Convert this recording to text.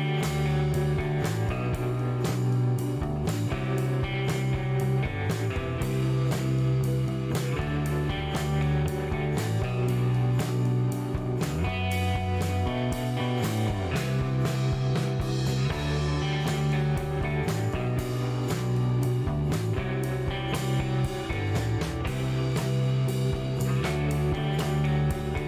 (no speech)